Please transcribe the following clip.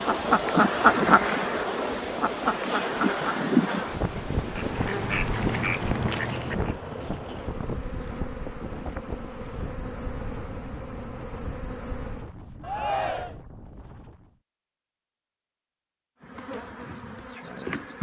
(no speech)